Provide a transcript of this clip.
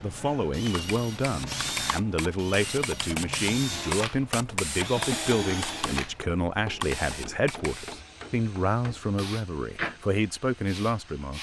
The following was well done, and a little later the two machines drew up in front of the big office building in which Colonel Ashley had his headquarters. He'd roused from a reverie, for he'd spoken his last remark